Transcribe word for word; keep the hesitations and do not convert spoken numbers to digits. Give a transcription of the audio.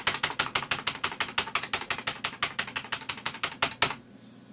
(no speech)